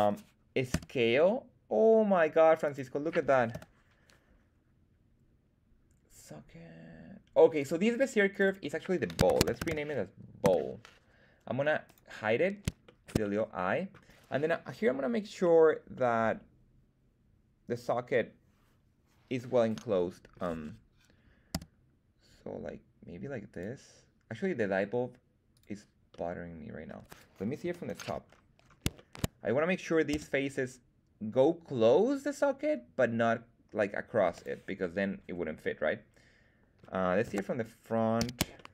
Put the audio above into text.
Scale. Oh my god, Francisco, look at that. Socket. Okay, so this Bezier curve is actually the bowl. Let's rename it as bowl. I'm gonna hide it, the little I, and then here I'm gonna make sure that the socket is well enclosed. So like maybe like this. Actually, the light bulb is bothering me right now. Let me see it from the top. I want to make sure these faces go close the socket, but not like across it, because then it wouldn't fit, right? Let's see it from the front.